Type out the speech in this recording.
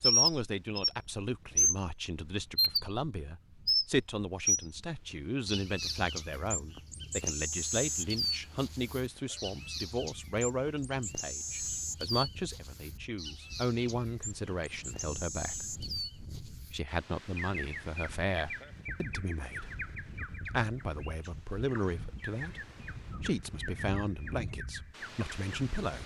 So long as they do not absolutely march into the District of Columbia, sit on the Washington statues and invent a flag of their own, they can legislate, lynch, hunt Negroes through swamps, divorce, railroad, and rampage, as much as ever they choose. Only one consideration held her back. She had not the money for her fare to be made. And, by the way of a preliminary to that, sheets must be found and blankets, not to mention pillows.